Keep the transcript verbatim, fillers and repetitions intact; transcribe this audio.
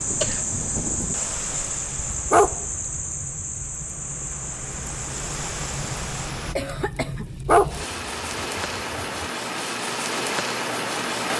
(no speech)